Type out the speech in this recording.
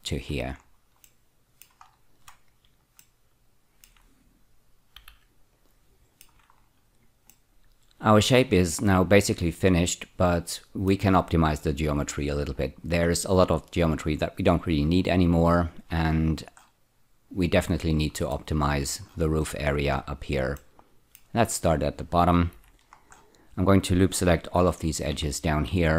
to here. Our shape is now basically finished, but we can optimize the geometry a little bit. There's a lot of geometry that we don't really need anymore, and we definitely need to optimize the roof area up here. Let's start at the bottom. I'm going to loop select all of these edges down here.